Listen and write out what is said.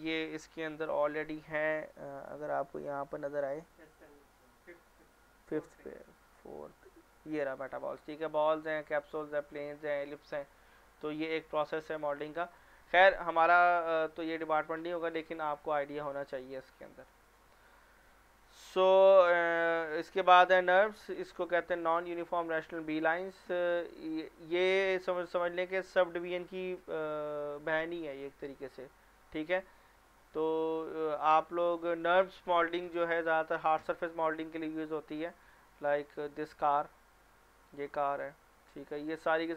ये इसके अंदर ऑलरेडी है, अगर आपको यहाँ पर नज़र आए 5th पे 4th, ये रहा मेटाबॉल्स, ठीक है। बॉल्स हैं, कैप्सूल्स हैं, प्लेन्स हैं, एलिप्स हैं, तो ये एक प्रोसेस है मॉडलिंग का। खैर हमारा तो ये डिपार्टमेंट नहीं होगा, लेकिन आपको आइडिया होना चाहिए इसके अंदर। सो इसके बाद है नर्व्स, इसको कहते हैं non uniform rational B lines. ये समझ लें कि सब डिवीजन की बहन ही है ये एक तरीके से, ठीक है। तो आप लोग नर्व्स मॉडलिंग जो है ज़्यादातर हार्ड सरफेस मॉडलिंग के लिए यूज़ होती है, लाइक दिस कार, ये कार है, ठीक है। ये सारी